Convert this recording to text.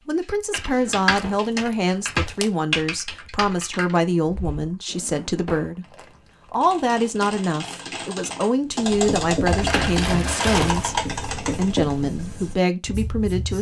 When the Princess Parizade held in her hands the 3 wonders promised her by the old woman, she said to the bird, "All that is not enough. It was owing to you that my brothers became black stones," and gentlemen who begged to be permitted to